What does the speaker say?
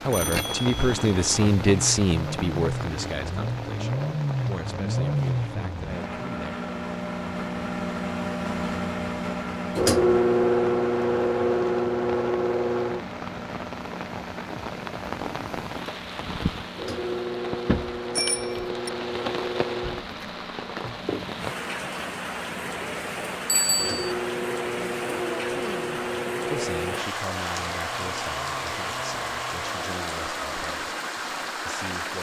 However, to me personally, the scene did seem to be worth undisguised contemplation, more especially in view of the fact that I had come there. She called me after the song. The scene was